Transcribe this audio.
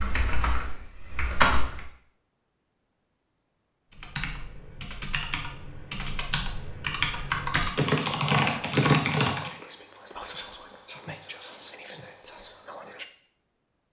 It's been voiced by Joel Wickerton, Mason Johnson, and even known as No One